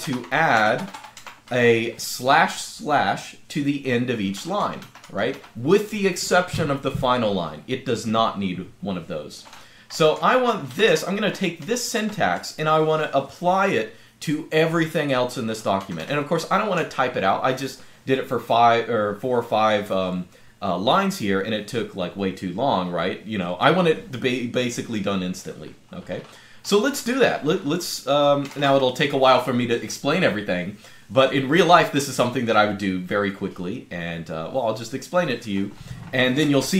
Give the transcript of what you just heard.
to add a / to the end of each line, right? With the exception of the final line. It does not need one of those. So I want this, I'm going to take this syntax and I want to apply it to everything else in this document. And of course, I don't want to type it out. I just did it for 4 or 5 lines here, and it took like way too long, right? You know, I want it to be basically done instantly, okay? So let's do that. Let's now it'll take a while for me to explain everything, but in real life, this is something that I would do very quickly, and well, I'll just explain it to you, and then you'll see